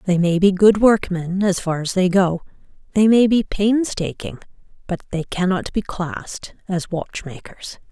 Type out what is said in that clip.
They may be good workmen as far as they go. They may be painstaking, but they cannot be classed as watchmakers.